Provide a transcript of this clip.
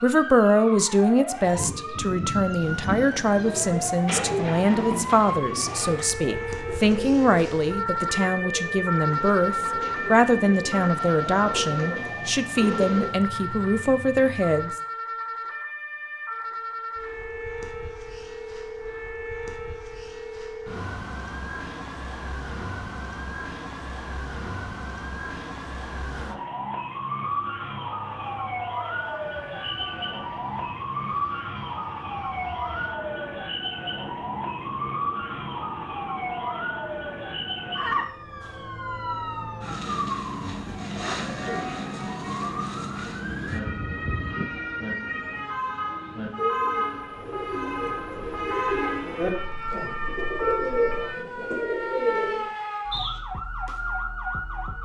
Riverboro was doing its best to return the entire tribe of Simpsons to the land of its fathers, so to speak, thinking rightly that the town which had given them birth, rather than the town of their adoption, should feed them and keep a roof over their heads.